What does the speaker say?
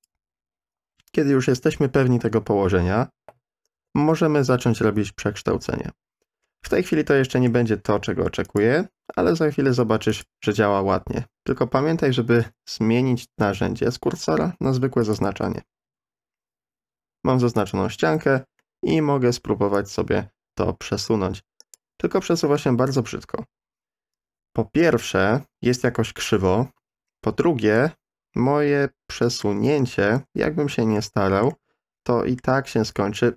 Kiedy już jesteśmy pewni tego położenia, możemy zacząć robić przekształcenie. W tej chwili to jeszcze nie będzie to, czego oczekuję, ale za chwilę zobaczysz, że działa ładnie. Tylko pamiętaj, żeby zmienić narzędzie z kursora na zwykłe zaznaczanie. Mam zaznaczoną ściankę i mogę spróbować sobie to przesunąć. Tylko przesuwa się bardzo brzydko. Po pierwsze, jest jakoś krzywo. Po drugie, moje przesunięcie, jakbym się nie starał, to i tak się skończy